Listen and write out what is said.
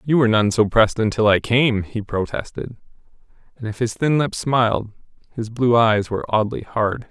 "You were none so pressed until I came," he protested. And if his thin lips smiled, his blue eyes were oddly hard.